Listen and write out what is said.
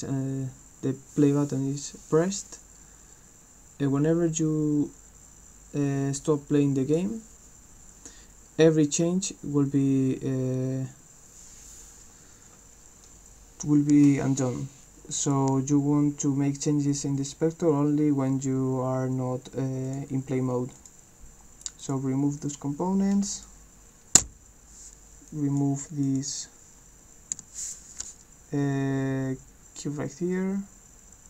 the play button is pressed, whenever you stop playing the game, every change will be undone. So you want to make changes in the Spectre only when you are not in play mode. So remove those components, remove this cube right here,